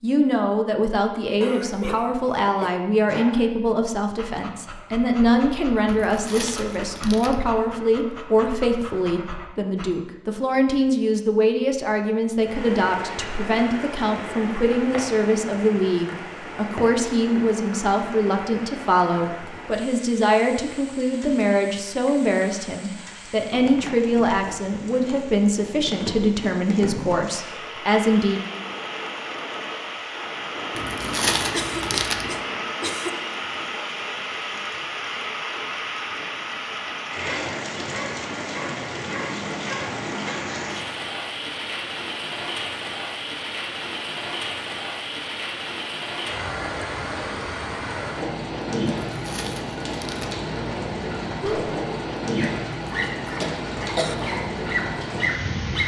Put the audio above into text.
You know that without the aid of some powerful ally, we are incapable of self-defense, and that none can render us this service more powerfully or faithfully than the Duke. The Florentines used the weightiest arguments they could adopt to prevent the Count from quitting the service of the League, a course he was himself reluctant to follow, but his desire to conclude the marriage so embarrassed him that any trivial accident would have been sufficient to determine his course, as indeed